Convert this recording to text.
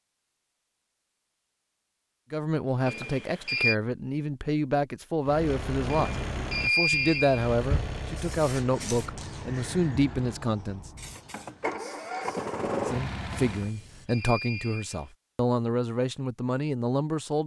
Government will have to take extra care of it and even pay you back its full value if it is lost. Before she did that, however, she took out her notebook and was soon deep in its contents, figuring and talking to herself. On the reservation with the money and the lumber sold